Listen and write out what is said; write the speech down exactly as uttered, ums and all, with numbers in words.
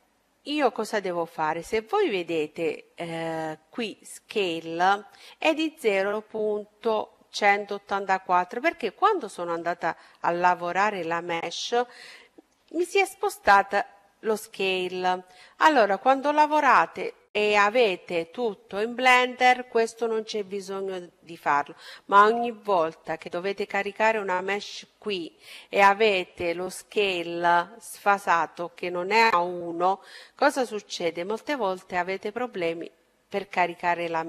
io cosa devo fare? Se voi vedete eh, qui scale è di zero virgola centottantaquattro, perché quando sono andata a lavorare la mesh mi si è spostata lo scale. Allora, quando lavorate e avete tutto in Blender, questo non c'è bisogno di farlo, ma ogni volta che dovete caricare una mesh qui e avete lo scale sfasato che non è a uno, cosa succede? Molte volte avete problemi per caricare la